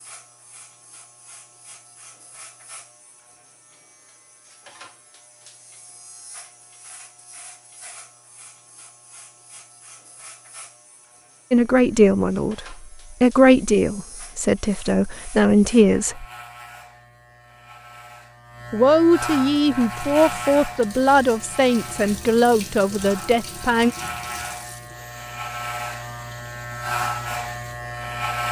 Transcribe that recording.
"In a great deal, my lord. A great deal," said Tifto, now in tears. "Woe to ye who pour forth the blood of saints and gloat over the death pang